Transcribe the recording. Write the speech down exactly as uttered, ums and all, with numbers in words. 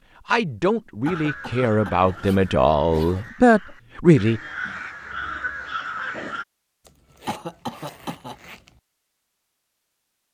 I don't really care about them at all. But, really...